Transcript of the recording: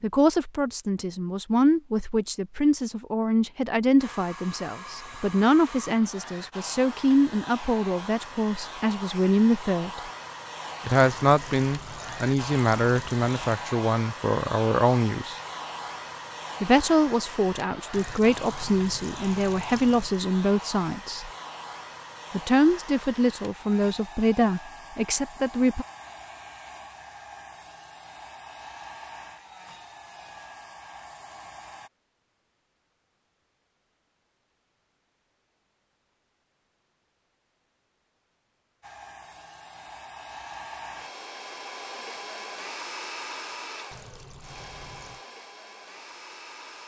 The cause of Protestantism was one with which the Princes of Orange had identified themselves, but none of his ancestors was so keen an upholder of that cause as was William III. It has not been an easy matter to manufacture one for our own use. The battle was fought out with great obstinacy and there were heavy losses on both sides. The terms differed little from those of Breda, except that the